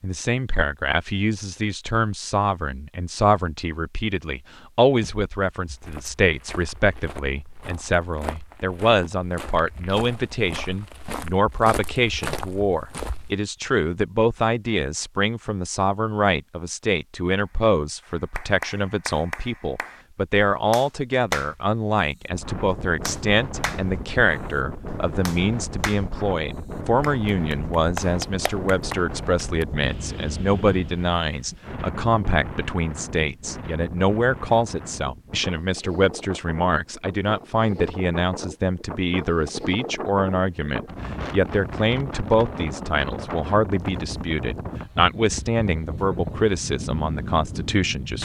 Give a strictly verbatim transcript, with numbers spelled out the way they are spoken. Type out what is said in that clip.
In the same paragraph, he uses these terms sovereign and sovereignty repeatedly, always with reference to the states, respectively and severally. There was, on their part, no invitation nor provocation to war. It is true that both ideas spring from the sovereign right of a state to interpose for the protection of its own people, but they are altogether unlike as to both their extent and the character of the means to be employed. Former union was, as Mister Webster expressly admits, as nobody denies, a compact between states, yet it nowhere calls itself. In of Mister Webster's remarks, I do not find that he announces them to be either a speech or an argument, yet their claim to both these titles will hardly be disputed, notwithstanding the verbal criticism on the Constitution just